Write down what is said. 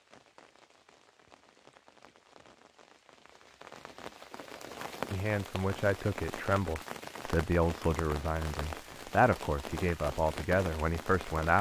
"The hand from which I took it trembles," said the old soldier resignedly. "That, of course, he gave up altogether when he first went out.